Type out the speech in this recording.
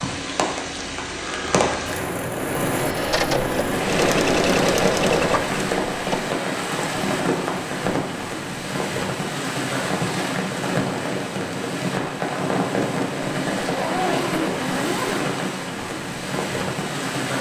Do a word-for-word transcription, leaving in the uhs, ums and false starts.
(no speech)